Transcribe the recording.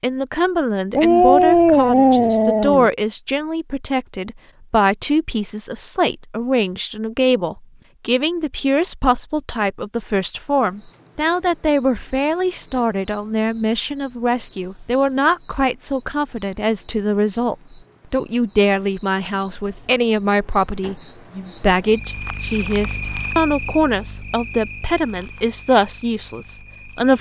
In the Cumberland and Border cottages, the door is generally protected by 2 pieces of slate arranged in a gable, giving the purest possible type of the first form. Now that they were fairly started on their mission of rescue, they were not quite so confident as to the result. "Don't you dare leave my house with any of my property, you baggage," she hissed. The cornice of the pediment is thus useless, and of